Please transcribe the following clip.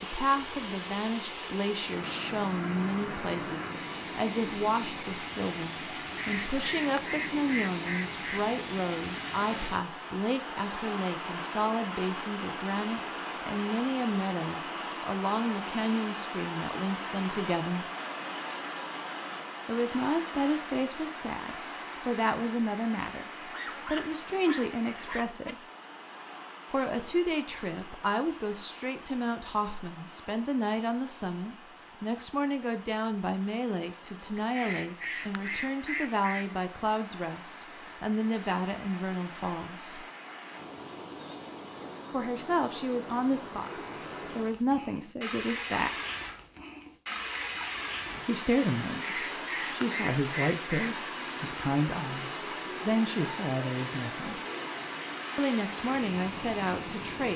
the path of the vanished glacier shone in many places as if washed with silver, and pushing up the cañon in this bright road I passed lake after lake in solid basins of granite, and many a meadow along the cañon stream that links them together. It was not that his face was sad, for that was another matter, but it was strangely inexpressive. For a 2-day trip, I would go straight to Mount Hoffman, spend the night on the summit, next morning go down by May Lake to Tenaya Lake, and return to the valley by Cloud's Rest and the Nevada and Vernal Falls. For herself, she was on the spot. There was nothing so good as that. She stared a moment. She saw his white face, his kind eyes. Then she saw there was nothing. Early next morning I set out to trace